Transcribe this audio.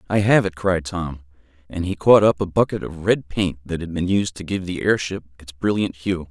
"I have it," cried Tom, and he caught up a bucket of red paint that had been used to give the airship its brilliant hue.